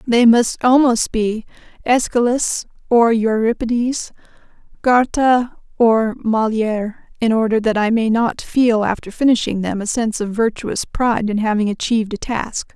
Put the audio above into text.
They must almost be Aeschylus or Euripides, Goethe or Molière, in order that I may not feel after finishing them a sense of virtuous pride in having achieved a task.